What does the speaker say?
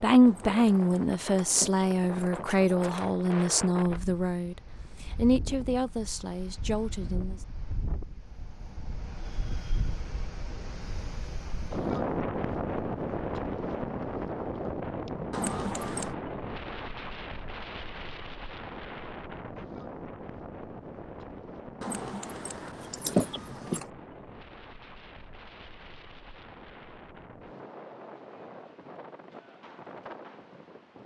Bang, bang went the first sleigh over a cradle hole in the snow of the road, and each of the other sleighs jolted in the...